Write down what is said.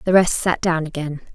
The rest sat down again,